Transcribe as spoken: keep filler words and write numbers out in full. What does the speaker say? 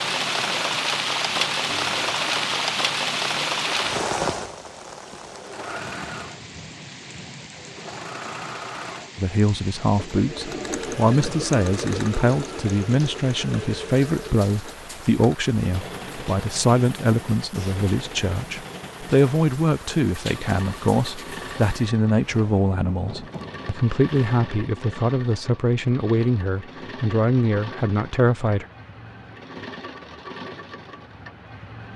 The heels of his half-boot, while Mister Sayers is impelled to the administration of his favourite blow, the auctioneer, by the silent eloquence of the village church. They avoid work too if they can, of course. That is in the nature of all animals. Completely happy if the thought of the separation awaiting her and drawing near had not terrified her.